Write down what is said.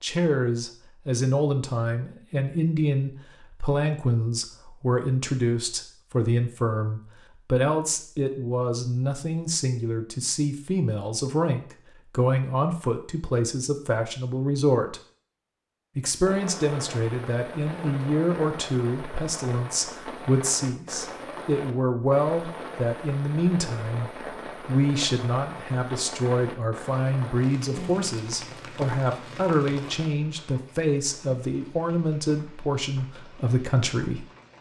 chairs, as in olden time, and Indian palanquins were introduced for the infirm, but else it was nothing singular to see females of rank going on foot to places of fashionable resort. Experience demonstrated that in a year or two pestilence would cease. It were well that in the meantime we should not have destroyed our fine breeds of horses, or have utterly changed the face of the ornamented portion of the country.